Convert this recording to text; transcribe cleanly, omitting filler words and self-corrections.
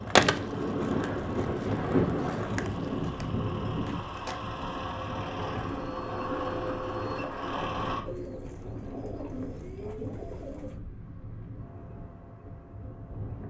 (no speech)